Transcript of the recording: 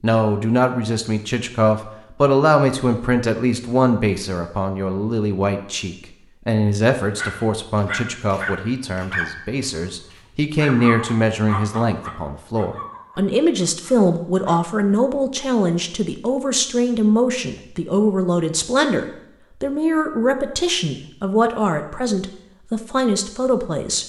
No, do not resist me, Chichikov, but allow me to imprint at least one baser upon your lily-white cheek." And in his efforts to force upon Chichikov what he termed his basers, he came near to measuring his length upon the floor. An Imagist film would offer a noble challenge to the overstrained emotion, the overloaded splendor, the mere repetition of what are at present the finest photoplays.